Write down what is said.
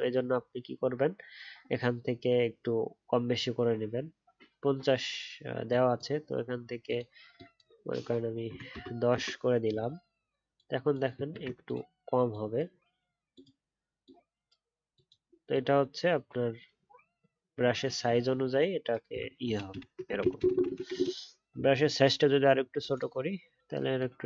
এই জন্য আপনি কি করবেন, এখান থেকে একটু কম বেশি করে নেবেন। 50 দেওয়া আছে, তো এখান থেকে মনে করেন আমি 10 করে দিলাম। এখন দেখেন একটু কম হবে। তো এটা হচ্ছে আপনার ব্রাশের সাইজ অনুযায়ী এটাকে হবে এরকম। ব্রাশের সাইজটা যদি আরেকটু ছোট করি তাহলে